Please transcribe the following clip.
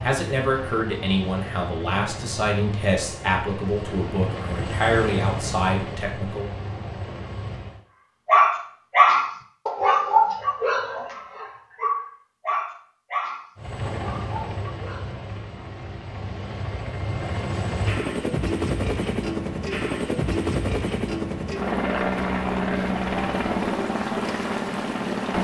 Has it never occurred to anyone how the last deciding tests applicable to a book are entirely outside of technical?